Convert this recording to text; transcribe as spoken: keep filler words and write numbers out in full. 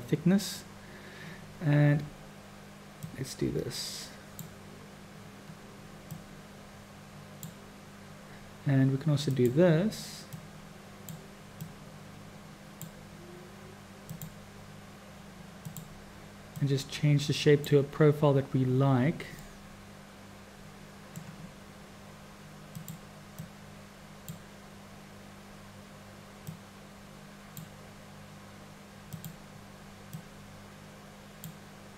thickness, and let's do this. And we can also do this. And just change the shape to a profile that we like.